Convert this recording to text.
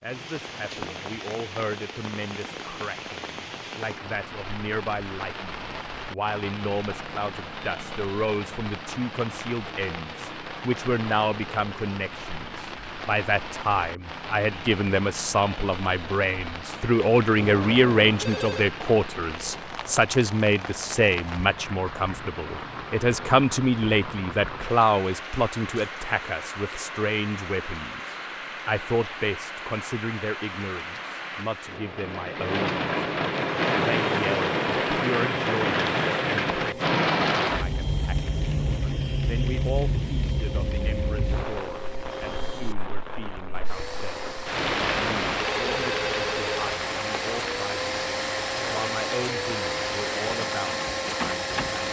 As this happened, we all heard a tremendous crackling, like that of nearby lightning, while enormous clouds of dust arose from the two concealed ends, which were now become connections. By that time, I had given them a sample of my brains through ordering a rearrangement of their quarters, such as made the same much more comfortable. It has come to me lately that Clow is plotting to attack us with strange weapons. I thought best, considering their ignorance, not to give them my own news. They yelled with pure joy and pressed like a pack. Then we all feasted on the Emperor's store, and soon were feeling like ourselves. While my own things were all about